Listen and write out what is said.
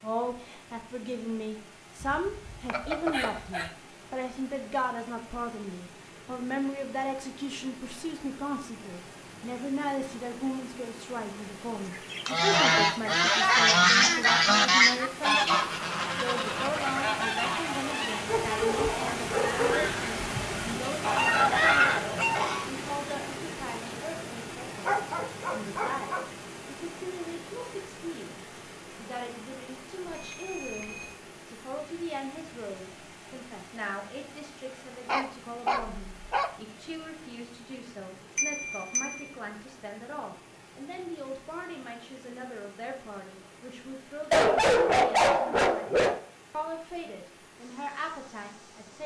All have forgiven me. Some have even loved me. But I think that God has not pardoned me. For the memory of that execution pursues me constantly. And every night I see that woman's go strike with the phone. I think my that exhibiting too much ill will to follow to the end his road. Confess. Now 8 districts have agreed to call upon him. If 2 refuse to do so, Snetkov might decline to stand at all, and then the old party might choose another of their party, which would throw them. Paula faded, and her appetite